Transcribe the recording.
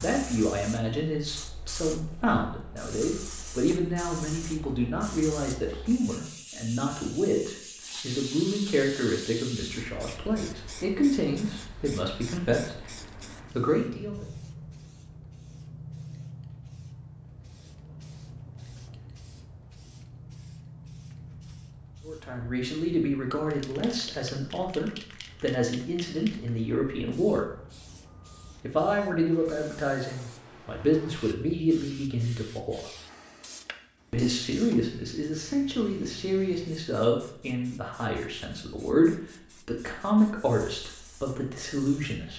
That view, I imagine, is seldom found nowadays, but even now, many people do not realize that humor, and not wit, is a ruling characteristic of Mr. Shaw's plays. It contains, it must be confessed, a great deal that short time recently to be regarded less as an author than as an incident in the European war. If I were to give up advertising, my business would immediately begin to fall off. His seriousness is essentially the seriousness of, in the higher sense of the word, the comic artist of the disillusionist.